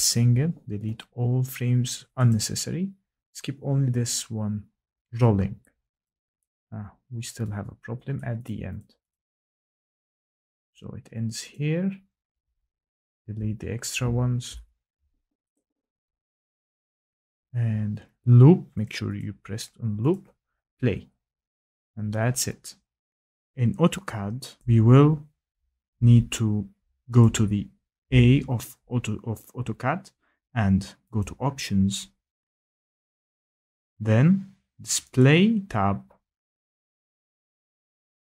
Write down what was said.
single, delete all frames unnecessary, skip only this one, rolling. We still have a problem at the end. So it ends here. Delete the extra ones. And loop, make sure you pressed on loop, play. And that's it. In AutoCAD, we will need to go to the A of AutoCAD and go to Options. Then Display tab.